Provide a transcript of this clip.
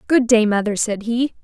"Good day, mother," said he.